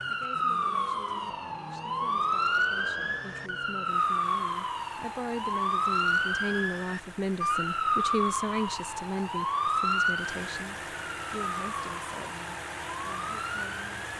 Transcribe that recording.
I borrowed the magazine containing the life of Mendelssohn, which he was so anxious to lend me for his meditation. You and Hastings certainly.